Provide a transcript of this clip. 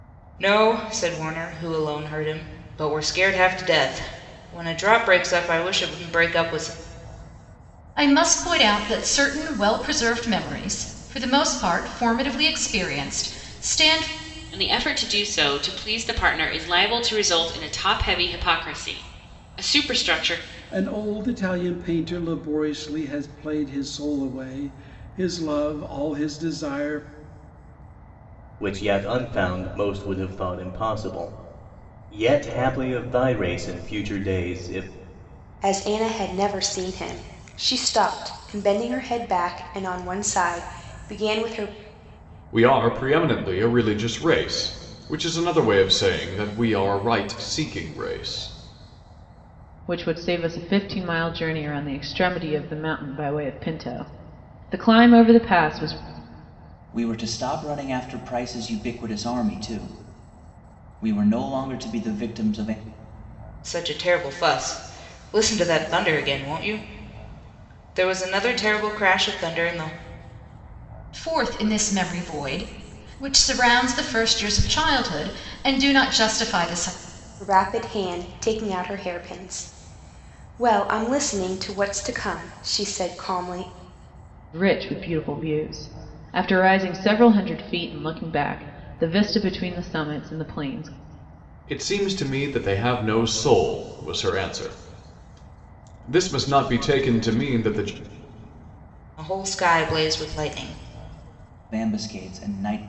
"No," said Warner, who alone heard him, "but we're scared half to death. When a drop breaks up I wish it wouldn't break up with..." I must point out that certain well-preserved memories, for the most part formatively experienced, stand, and the effort to do so to please the partner is liable to result in a top-heavy hypocrisy, a superstructure. An old Italian painter laboriously has played his soul away, his love, all his desire, which yet unfound most would have thought impossible. Yet haply of thy race in future days, if... As Anna had never seen him, she stopped, and bending her head back and on one side, began with her... We are preeminently a religious race, which is another way of saying that we are a right-seeking race. Which would save us a 15-mile journey around the extremity of the mountain by way of Pinto. The climb over the pass was... We were to stop running after Price's ubiquitous army, too. We were no longer to be the victims of... Such a terrible fuss. Listen to that thunder again, won't you? There was another terrible crash of thunder in the... Fourth in this memory void, which surrounds the first years of childhood, and do not justify the... Rapid hand taking out her hairpins. Well, I'm listening to what's to come, she said calmly. Rich with beautiful views. After rising several hundred feet and looking back, the vista between the summits and the plains. It seems to me that they have no soul, was her answer. This must not be taken to mean that the whole sky blazed with lightning. Ambuscades and night